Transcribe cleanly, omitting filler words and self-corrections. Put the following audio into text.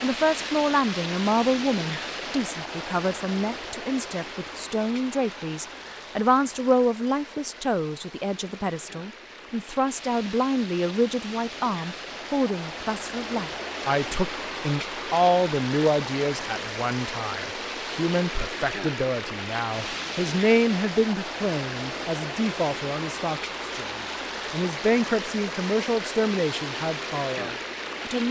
On the first floor landing, a marble woman, decently covered from neck to instep with stone draperies, advanced a row of lifeless toes to the edge of the pedestal and thrust out blindly a rigid white arm holding a cluster of light. I took in all the new ideas at one time. Human perfectibility now. His name had been proclaimed as a defaulter on the stock exchange, and his bankruptcy and commercial extermination had followed.